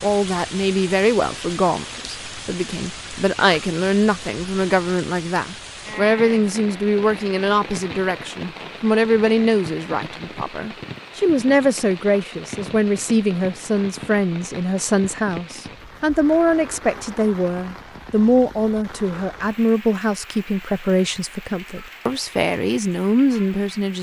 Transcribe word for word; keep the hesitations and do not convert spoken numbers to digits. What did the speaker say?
All that may be very well for gongs, said the king, but I can learn nothing from a government like that, where everything seems to be working in an opposite direction from what everybody knows is right and proper. She was never so gracious as when receiving her son's friends in her son's house, and the more unexpected they were, the more honour to her admirable housekeeping preparations for comfort. Fairies, gnomes, and personages